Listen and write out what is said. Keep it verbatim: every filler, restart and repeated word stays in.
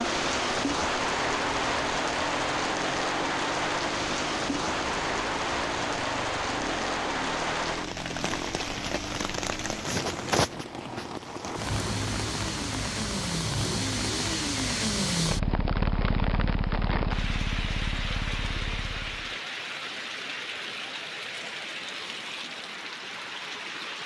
(no speech)